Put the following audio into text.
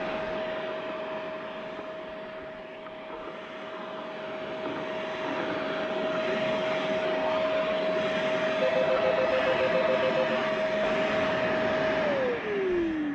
(no speech)